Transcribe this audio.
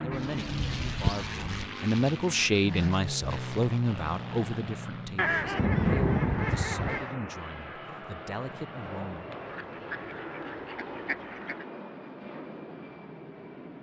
There were many far from, and the medical shade in myself floating about over the different tables, filled with decided enjoyment the delicate aroma